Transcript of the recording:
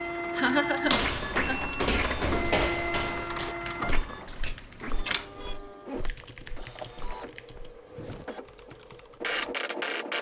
(no speech)